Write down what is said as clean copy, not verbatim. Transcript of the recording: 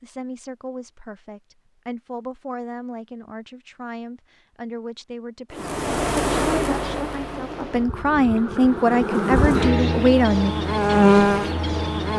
The semicircle was perfect, and full before them like an arch of triumph under which they were dependent. I should shut myself up and cry and think what I could ever do to wait on you.